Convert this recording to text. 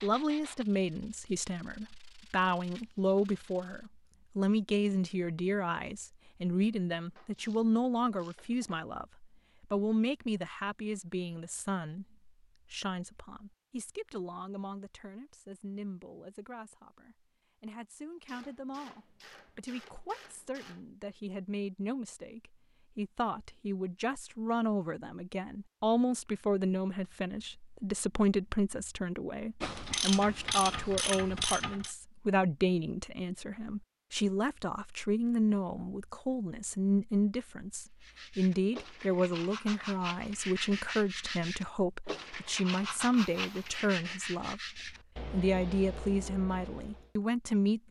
"Loveliest of maidens," he stammered, bowing low before her, "let me gaze into your dear eyes, and read in them that you will no longer refuse my love, but will make me the happiest being the sun shines upon." He skipped along among the turnips as nimble as a grasshopper, and had soon counted them all. But to be quite certain that he had made no mistake, he thought he would just run over them again. Almost before the gnome had finished, the disappointed princess turned away and marched off to her own apartments without deigning to answer him. She left off treating the gnome with coldness and indifference. Indeed, there was a look in her eyes which encouraged him to hope that she might some day return his love, and the idea pleased him mightily. He went to meet